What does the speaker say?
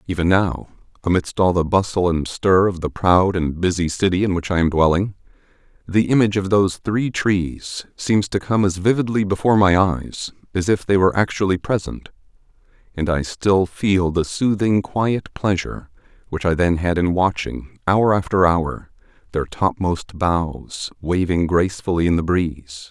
Even now, amidst all the bustle and stir of the proud and busy city in which I am dwelling, the image of those 3 trees seems to come as vividly before my eyes as if they were actually present, and I still feel the soothing, quiet pleasure which I then had in watching, hour after hour, their topmost boughs waving gracefully in the breeze.